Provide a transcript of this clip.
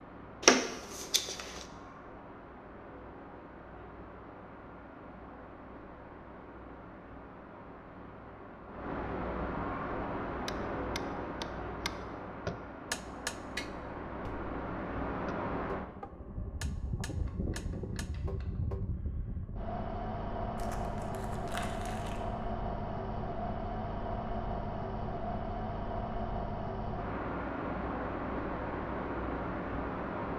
(no speech)